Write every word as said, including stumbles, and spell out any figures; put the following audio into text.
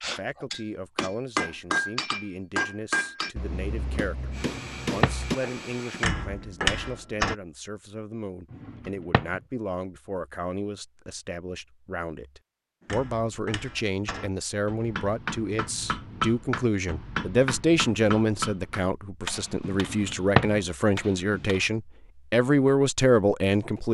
faculty of colonization seems to be indigenous to the native character. Once let an Englishman plant his national standard on the surface of the moon, and it would not be long before a colony was established round it. More bows were interchanged, and the ceremony brought to its due conclusion. "The devastation, gentlemen," said the Count, who persistently refused to recognize the Frenchman's irritation. "Everywhere was terrible and complete.